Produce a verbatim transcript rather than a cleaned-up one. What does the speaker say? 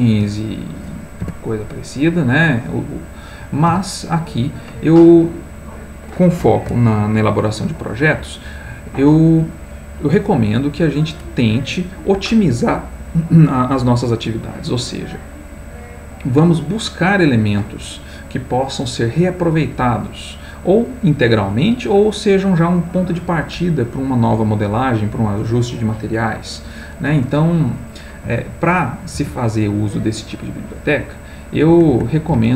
e coisa parecida, né? Mas aqui eu, com foco na, na elaboração de projetos, eu, eu recomendo que a gente tente otimizar as nossas atividades, ou seja, vamos buscar elementos que possam ser reaproveitados ou integralmente, ou sejam já um ponto de partida para uma nova modelagem, para um ajuste de materiais, né? Então, é, para se fazer uso desse tipo de biblioteca, eu recomendo